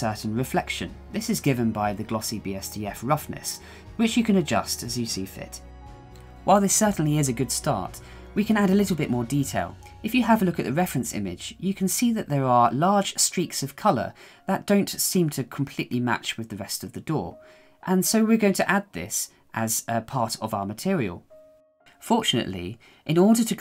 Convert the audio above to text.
certain reflection. This is given by the glossy BSDF roughness, which you can adjust as you see fit. While this certainly is a good start, we can add a little bit more detail. If you have a look at the reference image, you can see that there are large streaks of colour that don't seem to completely match with the rest of the door, and so we're going to add this as a part of our material. Fortunately, in order to